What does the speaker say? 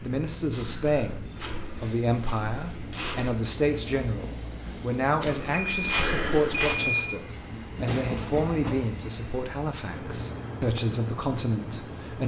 The ministers of Spain, of the Empire, and of the States General were now as anxious to support Rochester as they had formerly been to support Halifax. The churches of the Continent and